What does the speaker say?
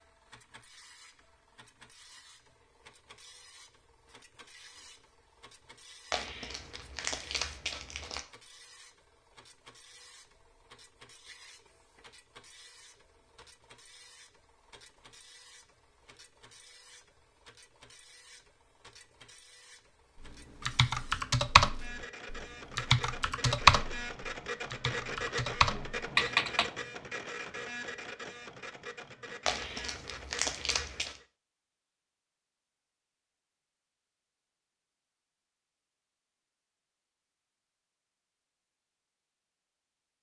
(no speech)